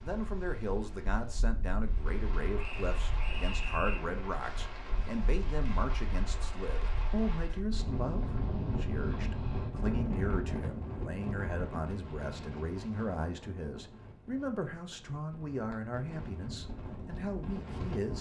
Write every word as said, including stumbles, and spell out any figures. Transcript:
Then from their hills the gods sent down a great array of cliffs against hard red rocks, and bade them march against Slid. "Oh, my dearest love," she urged, clinging nearer to him, laying her head upon his breast and raising her eyes to his. "Remember how strong we are in our happiness, and how weak he is